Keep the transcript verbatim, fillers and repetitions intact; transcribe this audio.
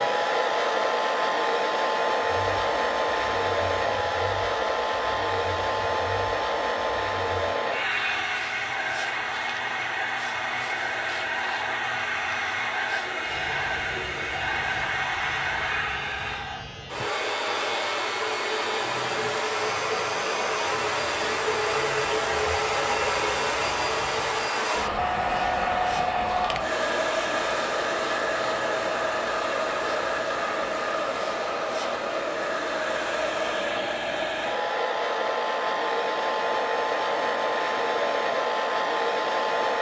(no speech)